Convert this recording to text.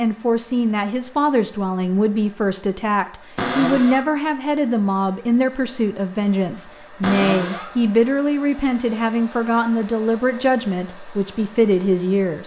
and foreseeing that his father's dwelling would be first attacked, he would never have headed the mob in their pursuit of vengeance. Nay, he bitterly repented having forgotten the deliberate judgment which befitted his years.